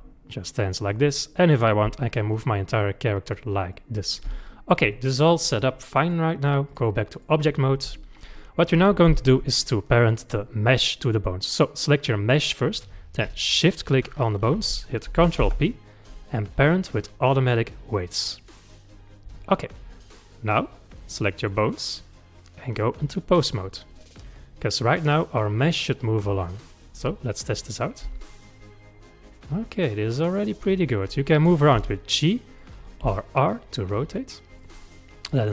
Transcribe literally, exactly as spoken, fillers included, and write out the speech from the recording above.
just stands like this, and if I want I can move my entire character like this. Okay, this is all set up fine right now. Go back to object mode. What you're now going to do is to parent the mesh to the bones. So select your mesh first, then shift click on the bones, hit control P and parent with automatic weights. Okay, now select your bones and go into pose mode, because right now our mesh should move along. So let's test this out. Okay, this is already pretty good. You can move around with G or R to rotate.